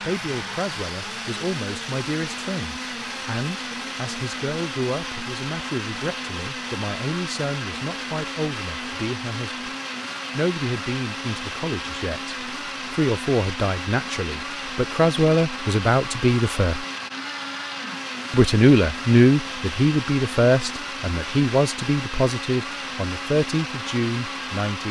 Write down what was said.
Baby old Crasweller was almost my dearest friend, and, as his girl grew up, it was a matter of regret to me that my only son was not quite old enough to be her husband. Nobody had been into the college as yet. 3 or 4 had died naturally, but Crasweller was about to be the first. Britannula knew that he would be the first, and that he was to be deposited on the 13th of June 19